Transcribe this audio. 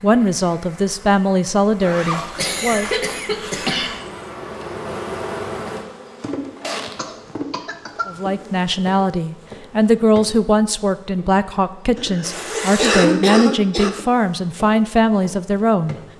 One result of this family solidarity was of like nationality, and the girls who once worked in Black Hawk kitchens are today managing big farms and fine families of their own.